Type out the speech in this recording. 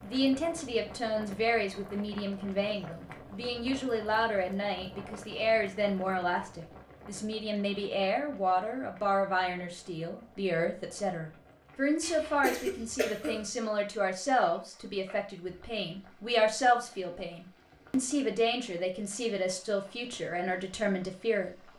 The intensity of tones varies with the medium conveying them, being usually louder at night because the air is then more elastic. This medium may be air, water, a bar of iron or steel, the earth, etc. For insofar as we conceive a thing similar to ourselves to be affected with pain, we ourselves feel pain. Conceive a danger, they conceive it as still future and are determined to fear it.